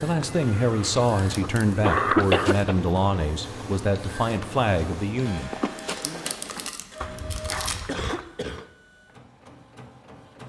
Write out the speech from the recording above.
The last thing Harry saw as he turned back toward Madame Delaunay's was that defiant flag of the Union.